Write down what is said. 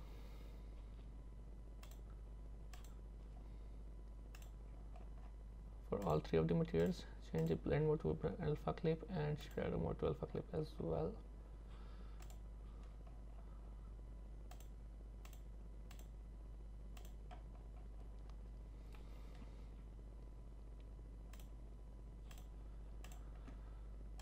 For all three of the materials, change the blend mode to alpha clip and shadow mode to alpha clip as well.